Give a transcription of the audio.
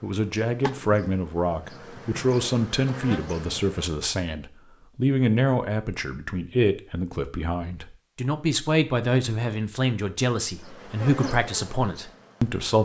It was a jagged fragment of rock which rose some 10 feet above the surface of the sand, leaving a narrow aperture between it and the cliff behind. "Do not be swayed by those who have inflamed your jealousy and who could practice upon it,"